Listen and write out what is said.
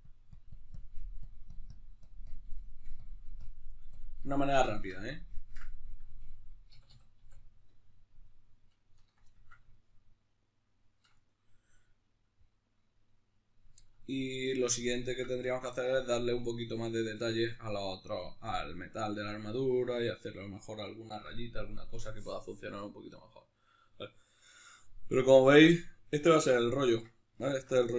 Una manera rápida, ¿eh? Y lo siguiente que tendríamos que hacer es darle un poquito más de detalle a al metal de la armadura y hacerle a lo mejor alguna rayita, alguna cosa que pueda funcionar un poquito mejor. ¿Vale? Pero como veis, este va a ser el rollo, ¿vale? Este es el rollo.